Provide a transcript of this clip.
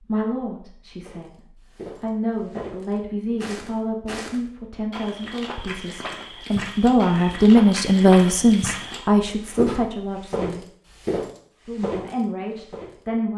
"My lord," she said, "I know that the late vizier Gustavo bought me for 10,000 gold pieces, and though I have diminished in value since, I should still fetch a large sum." Boom, enraged, then